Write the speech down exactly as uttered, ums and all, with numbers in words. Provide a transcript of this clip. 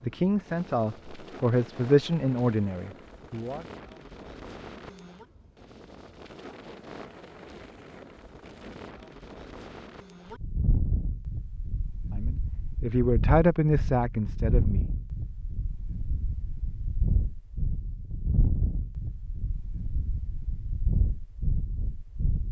The king sent off for his physician in ordinary, who walked Simon, if he were tied up in this sack instead of me.